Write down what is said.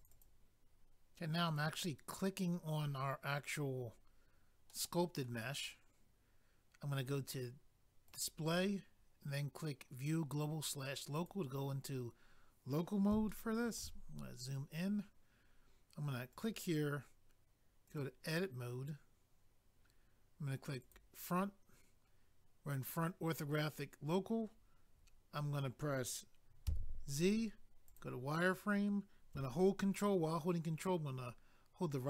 Okay, now I'm actually clicking on our actual sculpted mesh. I'm going to go to display and then click view global/local to go into local mode for this. I'm going to zoom in. I'm going to click here, go to edit mode. I'm going to click front. We're in front orthographic local. I'm going to press Z, go to wireframe. I'm going to hold control. While holding control, I'm going to hold the right